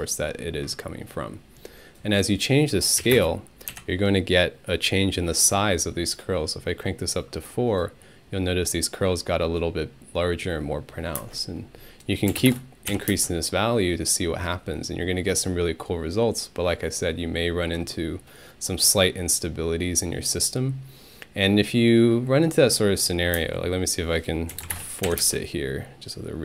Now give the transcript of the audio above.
source that it is coming from. And as you change the scale, you're going to get a change in the size of these curls. If I crank this up to 4, you'll notice these curls got a little bit larger and more pronounced. And you can keep increasing this value to see what happens, and you're going to get some really cool results. But like I said, you may run into some slight instabilities in your system. And if you run into that sort of scenario, like let me see if I can force it here, just so they're